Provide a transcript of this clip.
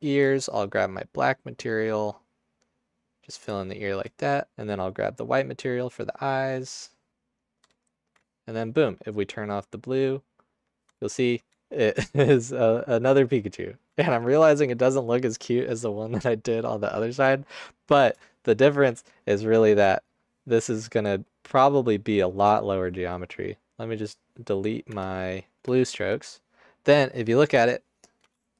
ears, I'll grab my black material, just fill in the ear like that, and then I'll grab the white material for the eyes. And then boom, if we turn off the blue, you'll see it is another Pikachu. And I'm realizing it doesn't look as cute as the one that I did on the other side, but the difference is really that this is going to probably be a lot lower geometry. Let me just delete my blue strokes. Then if you look at it,